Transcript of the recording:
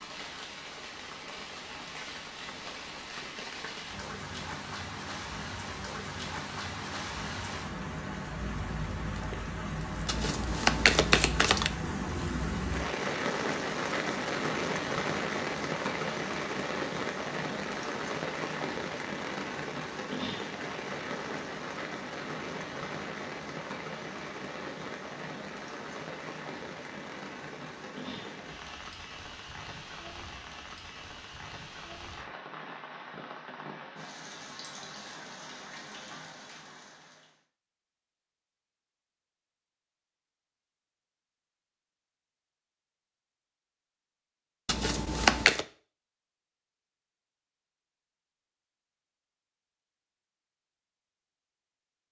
(no speech)